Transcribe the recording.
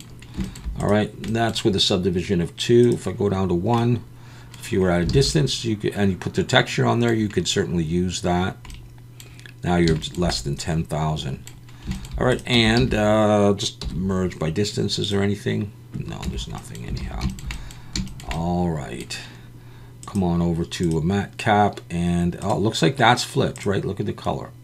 All right, that's with a subdivision of 2. If I go down to 1, if you were at a distance, you could, and you put the texture on there, you could certainly use that. Now you're less than 10,000. All right, and just merge by distance. Is there anything? No, there's nothing anyhow. All right, come on over to a matte cap, and oh, it looks like that's flipped, right? Look at the color.